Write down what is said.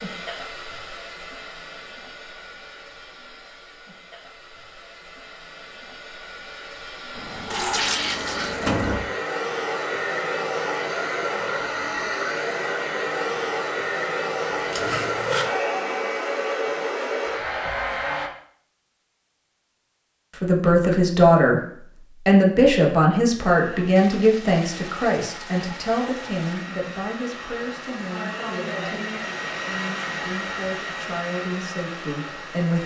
For the birth of his daughter. And the bishop, on his part, began to give thanks to Christ, and to tell the king that by his prayers to him he had obtained that the queen should bring forth a child in safety, and with